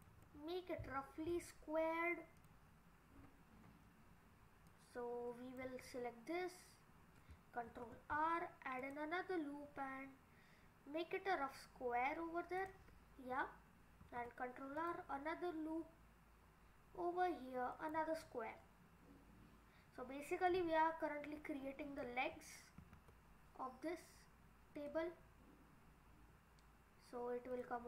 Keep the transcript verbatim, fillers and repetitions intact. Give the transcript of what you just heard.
make it roughly squared. So we will select this, Control R, add in another loop and make it a rough square over there. Yeah, and Control R, another loop over here, another square. So basically we are currently creating the legs of this table. So it will come